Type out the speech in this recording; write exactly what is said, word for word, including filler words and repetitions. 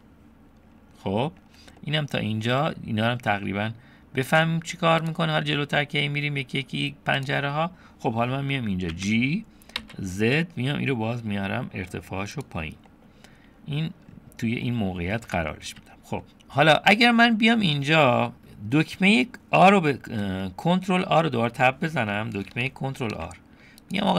خب اینم تا اینجا اینا هم تقریبا بفهمیم چی کار میکنه. حالا جلوتر که میریم یکی یکی پنجره ها. خب حالا من میام اینجا جی زد میام این رو باز میارم ارتفاعش رو پایین، این توی این موقعیت قرارش میدم. خب حالا اگر من بیام اینجا دکمه آ رو به کنترل آ رو دوباره تب بزنم، دکمه کنترل آر میام آقا